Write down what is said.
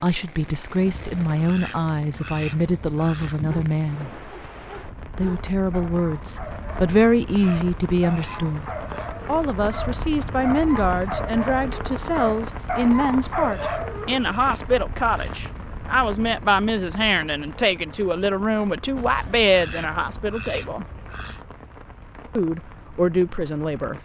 I should be disgraced in my own eyes if I admitted the love of another man. They were terrible words, but very easy to be understood. All of us were seized by men guards and dragged to cells in Men's Part. In the hospital cottage, I was met by Mrs. Harrington and taken to a little room with 2 white beds and a hospital table. Food or do prison labor.